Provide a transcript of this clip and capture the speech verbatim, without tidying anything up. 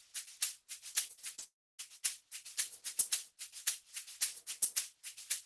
(no speech)